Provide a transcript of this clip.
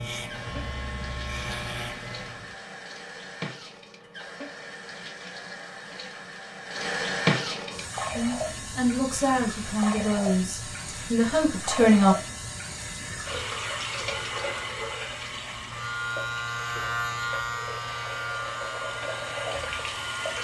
And looks out upon the rose in the hope of turning up.